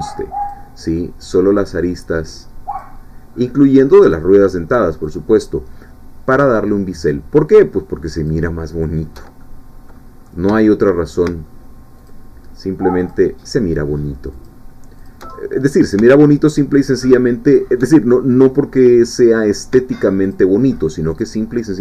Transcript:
¿sí? Solo las aristas, incluyendo de las ruedas dentadas, por supuesto, para darle un bisel. ¿Por qué? Pues porque se mira más bonito. No hay otra razón. Simplemente se mira bonito. Es decir, se mira bonito simple y sencillamente, es decir, no porque sea estéticamente bonito, sino que simple y sencillamente